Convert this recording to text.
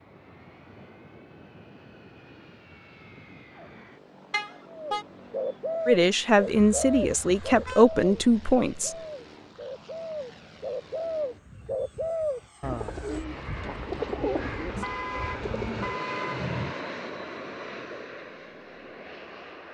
British have insidiously kept open 2 points.